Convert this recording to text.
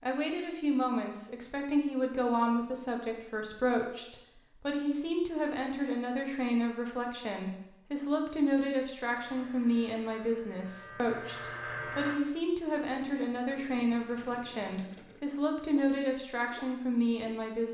I waited a few moments, expecting he would go on with the subject first broached, but he seemed to have entered another train of reflection. His look denoted abstraction from me and my business.